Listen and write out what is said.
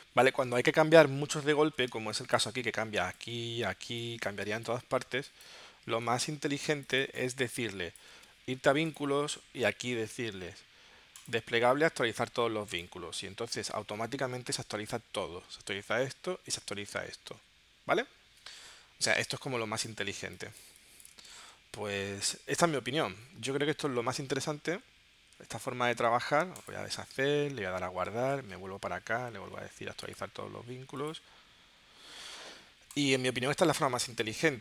¿Vale? Cuando hay que cambiar muchos de golpe, como es el caso aquí, que cambia aquí, aquí, cambiaría en todas partes, lo más inteligente es decirle, irte a vínculos y aquí decirles desplegable, actualizar todos los vínculos. Y entonces automáticamente se actualiza todo. Se actualiza esto y se actualiza esto. ¿Vale? O sea, esto es como lo más inteligente. Pues esta es mi opinión. Yo creo que esto es lo más interesante. Esta forma de trabajar, lo voy a deshacer, le voy a dar a guardar, me vuelvo para acá, le vuelvo a decir actualizar todos los vínculos. Y en mi opinión esta es la forma más inteligente.